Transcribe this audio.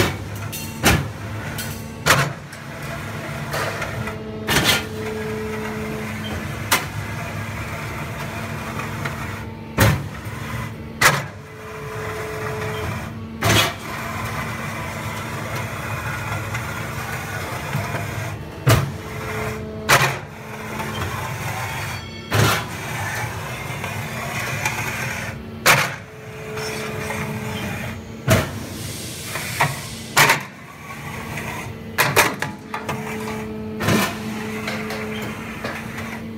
(no speech)